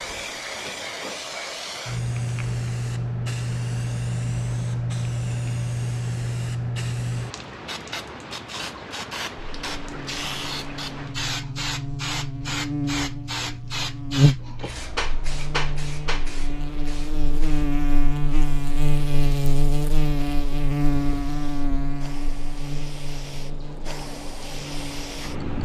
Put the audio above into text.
(no speech)